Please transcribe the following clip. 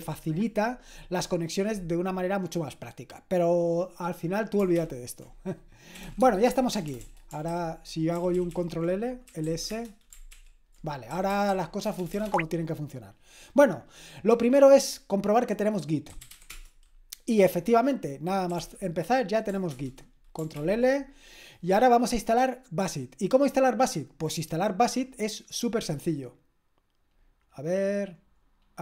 facilita las conexiones de una manera mucho más práctica. Pero al final tú olvídate de esto. Bueno, ya estamos aquí. Ahora si yo hago yo un control L, LS... Vale, ahora las cosas funcionan como tienen que funcionar. Bueno, lo primero es comprobar que tenemos Git. Y efectivamente, nada más empezar ya tenemos Git. Control L. Y ahora vamos a instalar Basit. ¿Y cómo instalar Basit? Pues instalar Basit es súper sencillo. A ver...